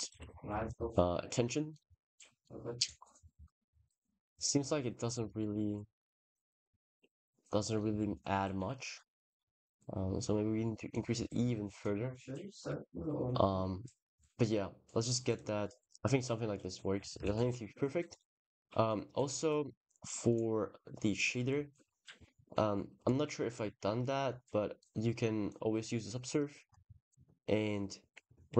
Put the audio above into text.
attention. Seems like it doesn't really add much. So maybe we need to increase it even further. But yeah, let's just get that. I think something like this works. It doesn't need to be perfect. Also for the shader, I'm not sure if I've done that, but you can always use the subsurf, and